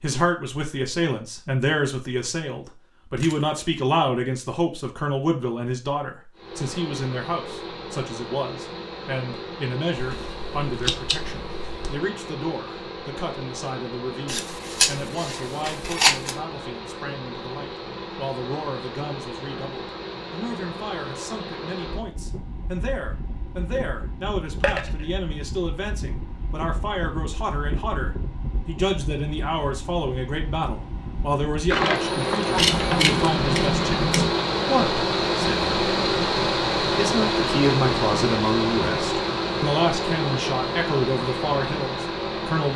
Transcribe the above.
His heart was with the assailants, and theirs with the assailed, but he would not speak aloud against the hopes of Colonel Woodville and his daughter, since he was in their house, such as it was, and, in a measure, under their protection. They reached the door, the cut in the side of the ravine, and at once a wide portion of the battlefield sprang into the light, while the roar of the guns was redoubled. The northern fire has sunk at many points, and there, now it is past, and the enemy is still advancing, but our fire grows hotter and hotter. He judged that in the hours following a great battle, while there was yet much confusion, he would find his best chance. What? Said he. Is not the key of my closet among the rest? And the last cannon shot echoed over the far hills. Colonel